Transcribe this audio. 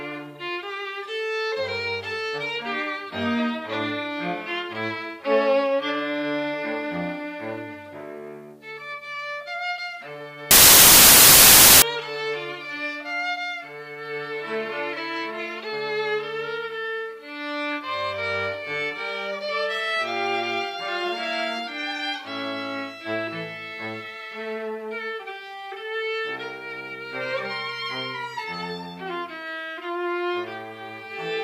(no speech)